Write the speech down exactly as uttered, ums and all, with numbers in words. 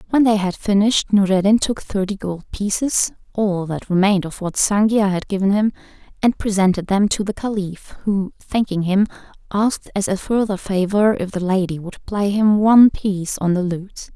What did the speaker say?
When they had finished, Nureddin took thirty gold pieces, all that remained of what Sangia had given him, and presented them to the Caliph, who, thanking him, asked as a further favour if the lady would play him one piece on the lute.